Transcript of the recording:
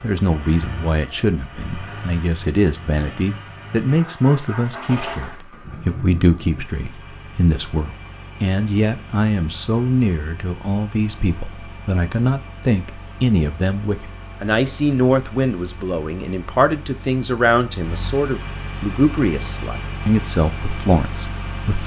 There's no reason why it shouldn't have been. I guess it is vanity that makes most of us keep straight, if we do keep straight in this world. And yet I am so near to all these people that I cannot think any of them wicked. An icy north wind was blowing and imparted to things around him a sort of lugubrious light. Itself with Florence,